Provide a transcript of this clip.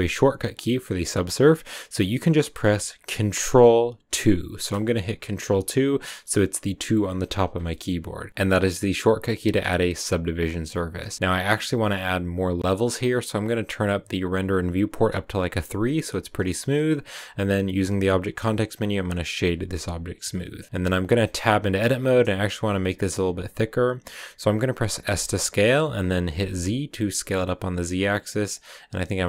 a shortcut key for the subsurf, so you can just press Control 2. So I'm going to hit Control 2, so it's the 2 on the top of my keyboard, and that is the shortcut key to add a subdivision surface. Now I actually want to add more levels here, so I'm going to turn up the render and viewport up to like a 3, so it's pretty smooth, and then using the object context menu, I'm going to shade this object smooth. And then I'm going to tab into edit mode, and I actually want to make this a little bit thicker, so I'm going to press S to scale and then hit Z to scale it up on the Z axis, and I think I'm